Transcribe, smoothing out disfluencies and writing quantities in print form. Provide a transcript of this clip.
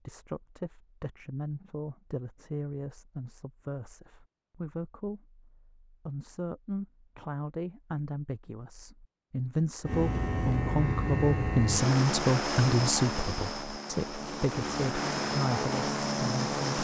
destructive, detrimental, deleterious and subversive. Equivocal, uncertain, cloudy and ambiguous. Invincible, unconquerable, insurmountable and insuperable. Bigoted, libelous,